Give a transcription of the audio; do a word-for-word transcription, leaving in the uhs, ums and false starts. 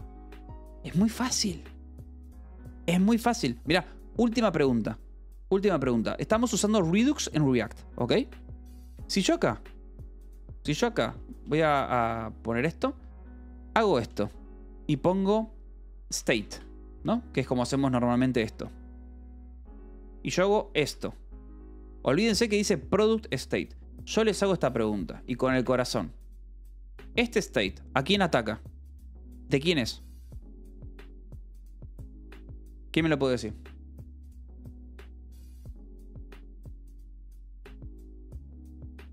Es muy fácil. Es muy fácil. Mira, última pregunta. Última pregunta. Estamos usando Redux en React, ¿ok? Si yo acá, si yo acá voy a, a poner esto, hago esto y pongo state, ¿no? Que es como hacemos normalmente esto. Y yo hago esto. Olvídense que dice product state. Yo les hago esta pregunta y con el corazón. Este state, ¿a quién ataca? ¿De quién es? ¿Quién me lo puede decir?